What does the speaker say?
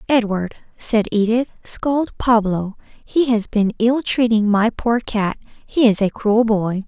"Edward," said Edith, "scold Pablo. He has been ill-treating my poor cat. He is a cruel boy."